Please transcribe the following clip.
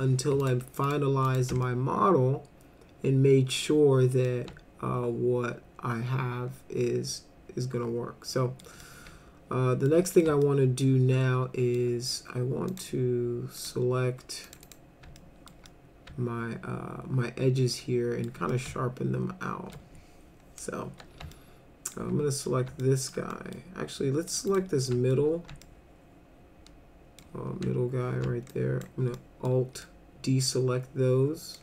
until I finalized my model and made sure that what I have is going to work. So the next thing I want to do now is I want to select my my edges here and kind of sharpen them out. So I'm going to select this guy. Actually, let's select this middle guy right there. I'm going to Alt deselect those.